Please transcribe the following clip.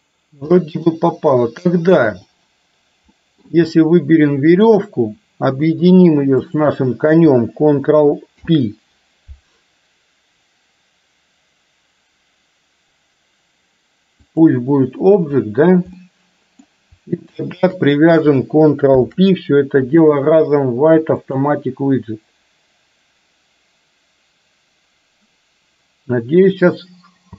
Вроде бы попало. Тогда, если выберем веревку, объединим ее с нашим конем, Ctrl-P. Пусть будет Object, да? И тогда привяжем Ctrl-P, все это дело разом в White Automatic Widget. Надеюсь, сейчас